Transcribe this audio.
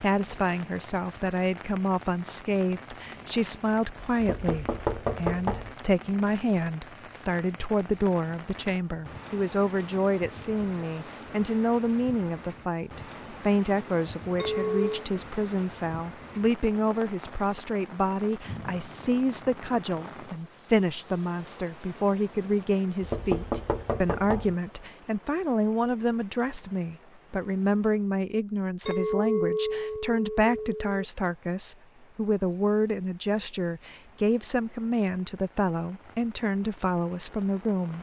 Satisfying herself that I had come off unscathed, she smiled quietly, and, taking my hand, started toward the door of the chamber. She was overjoyed at seeing me, and to know the meaning of the fight, faint echoes of which had reached his prison cell. Leaping over his prostrate body, I seized the cudgel and finished the monster before he could regain his feet. An argument, and finally one of them addressed me, but remembering my ignorance of his language, turned back to Tartarchus, who with a word and a gesture gave some command to the fellow, and turned to follow us from the room.